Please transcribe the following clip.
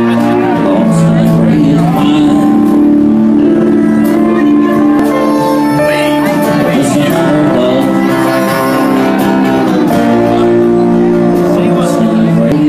(no speech)